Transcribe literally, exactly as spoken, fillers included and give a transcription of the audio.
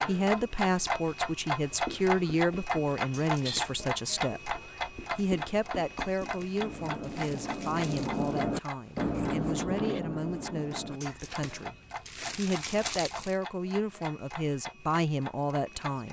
He had the passports which he had secured a year before in readiness for such a step. He had kept that clerical uniform of his by him all that time, and was ready at a moment's notice to leave the country. He had kept that clerical uniform of his by him all that time,